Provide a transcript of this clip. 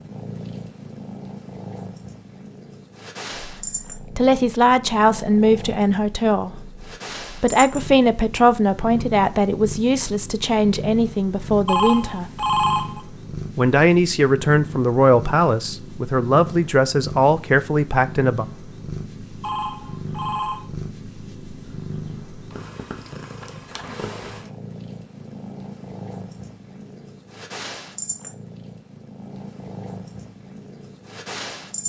to let his large house and move to an hotel. But Agrafena Petrovna pointed out that it was useless to change anything before the winter. When Dionysia returned from the royal palace, with her lovely dresses all carefully packed in a box.